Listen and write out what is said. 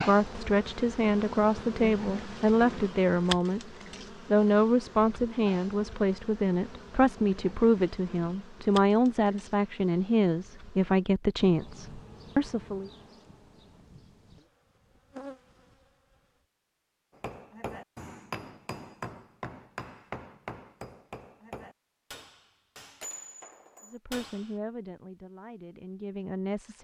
Garth stretched his hand across the table and left it there a moment, though no responsive hand was placed within it. "Trust me to prove it to him, to my own satisfaction and his, if I get the chance." Mercifully. A person who evidently delighted in giving unnecessary